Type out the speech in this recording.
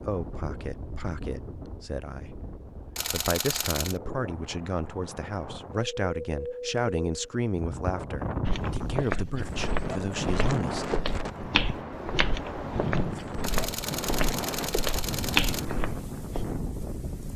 "Oh, Pocket, Pocket," said I. But by this time the party, which had gone towards the house, rushed out again, shouting and screaming with laughter. "Take care of the Birch, for though she is honest..."